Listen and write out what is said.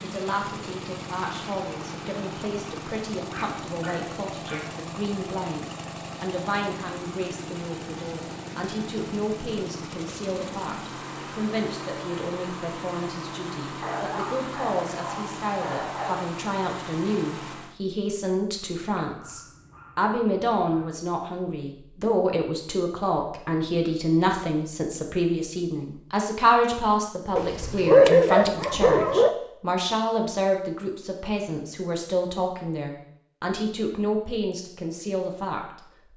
It's a laughable gift Arch Holdings have given a place to pretty and comfortable white cottages with green blinds and a vine hanging gracefully over the door, and he took no pains to conceal the fact, convinced that he had only performed his duty. But the good cause, as he styled it, having triumphed anew, he hastened to France. Abbe Midon was not hungry, though it was 2:00 and he had eaten nothing since the previous evening. As the carriage passed the public square in front of the church, Martial observed the groups of peasants who were still talking there, and he took no pains to conceal the fact,